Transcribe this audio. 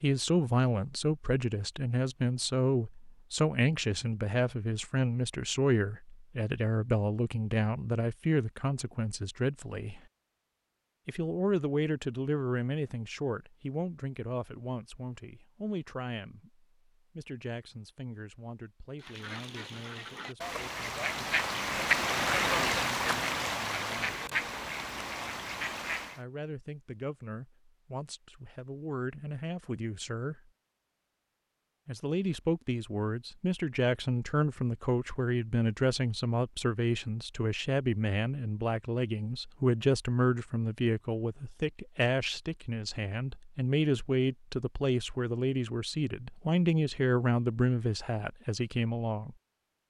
He is so violent, so prejudiced, and has been so anxious in behalf of his friend Mr. Sawyer," added Arabella, looking down, "that I fear the consequences dreadfully. If you'll order the waiter to deliver him anything short, he won't drink it off at once, won't he? Only try him." Mr. Jackson's fingers wandered playfully around his nose at this "I rather think the governor wants to have a word and a half with you, sir." As the lady spoke these words, Mr. Jackson turned from the coach where he had been addressing some observations to a shabby man in black leggings who had just emerged from the vehicle with a thick ash stick in his hand, and made his way to the place where the ladies were seated, winding his hair round the brim of his hat as he came along.